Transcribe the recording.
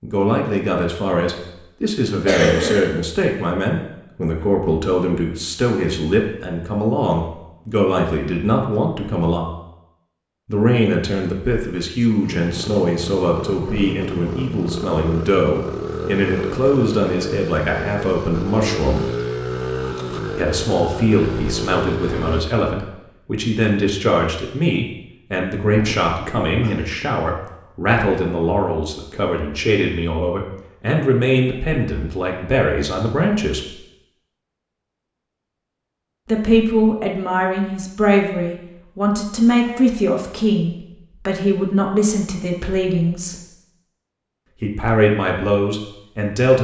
Golightly got as far as, "This is a very absurd mistake, my men," when the corporal told him to stow his lip and come along. Golightly did not want to come along. The rain had turned the pith of his huge and snowy sauve topi into an evil-smelling dough, and it had closed on his head like a half-opened mushroom. He had a small field piece mounted with him on his elephant, which he then discharged at me, and the grape shot coming in a shower, rattled in the laurels that covered and shaded me all over, and remained pendant like berries on the branches. The people, admiring his bravery, wanted to make Frithiof king, but he would not listen to their pleadings. He parried my blows, and dealt